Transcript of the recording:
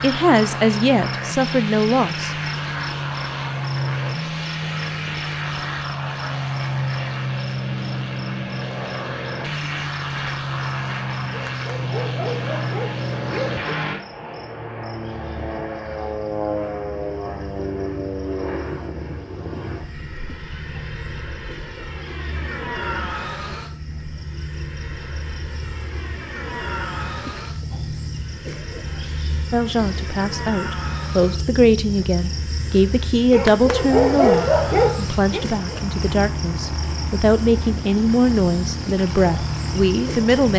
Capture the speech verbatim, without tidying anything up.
It has, as yet, suffered no loss. Valjean to pass out, closed the grating again, gave the key a double turn in the lock, and plunged back into the darkness, without making any more noise than a breath. We, the middlemen,